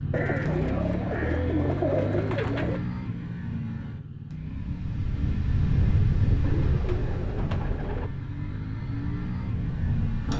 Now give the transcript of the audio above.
(no speech)